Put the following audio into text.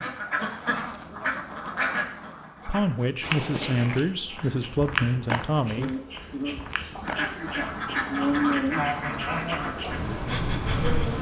Upon which Mrs. Sanders, Mrs. Plugkins, and Tommy